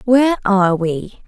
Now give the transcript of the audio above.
Where are we?